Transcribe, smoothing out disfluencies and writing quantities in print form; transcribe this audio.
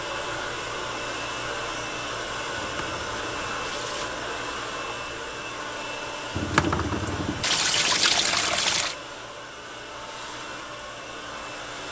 (no speech)